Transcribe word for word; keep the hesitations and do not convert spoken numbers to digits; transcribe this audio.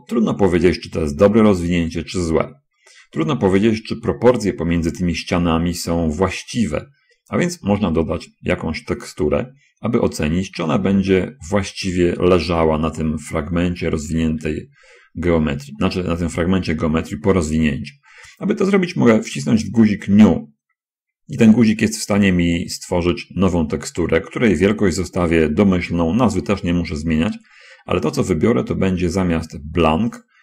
Trudno powiedzieć, czy to jest dobre rozwinięcie, czy złe. Trudno powiedzieć, czy proporcje pomiędzy tymi ścianami są właściwe, a więc można dodać jakąś teksturę, aby ocenić, czy ona będzie właściwie leżała na tym fragmencie rozwiniętej geometrii, znaczy na tym fragmencie geometrii po rozwinięciu. Aby to zrobić, mogę wcisnąć w guzik New i ten guzik jest w stanie mi stworzyć nową teksturę, której wielkość zostawię domyślną, nazwy też nie muszę zmieniać, ale to, co wybiorę, to będzie zamiast blank